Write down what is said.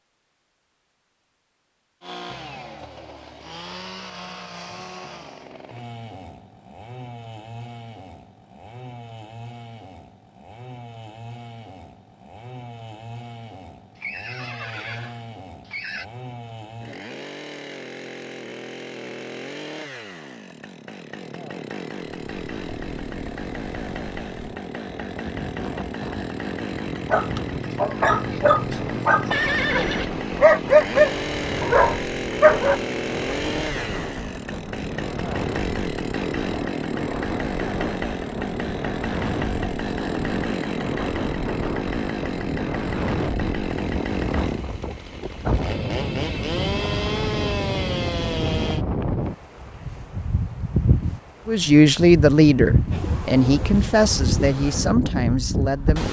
Was usually the leader, and he confesses that he sometimes led them